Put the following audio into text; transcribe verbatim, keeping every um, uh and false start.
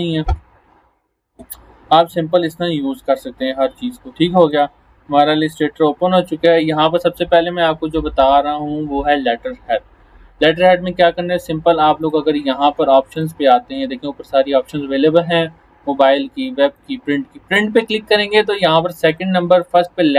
नहीं है, आप सिंपल इस तरह यूज़ कर सकते हैं हर चीज़ को। ठीक हो गया, हमारा इलस्ट्रेटर ओपन हो चुका है। यहाँ पर सबसे पहले मैं आपको जो बता रहा हूँ वो है लेटर हेड। लेटर हेड में क्या करना है, सिंपल आप लोग अगर यहाँ पर ऑप्शंस पे आते हैं, देखें ऊपर सारी ऑप्शंस अवेलेबल हैं, मोबाइल की, वेब की, प्रिंट की। प्रिंट पे क्लिक करेंगे तो यहाँ पर सेकंड नंबर, फर्स्ट पे